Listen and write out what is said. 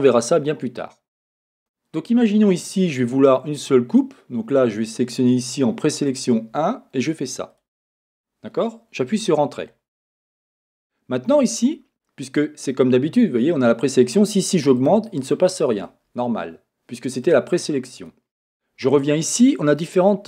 On verra ça bien plus tard. Donc imaginons ici, je vais vouloir une seule coupe. Donc là, je vais sélectionner ici en présélection 1 et je fais ça. D'accord? J'appuie sur Entrée. Maintenant ici, puisque c'est comme d'habitude, vous voyez, on a la présélection. Si ici j'augmente, il ne se passe rien. Normal, puisque c'était la présélection. Je reviens ici, on a différentes